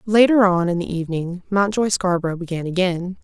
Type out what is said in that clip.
Later on in the evening, Mountjoy Scarborough began again,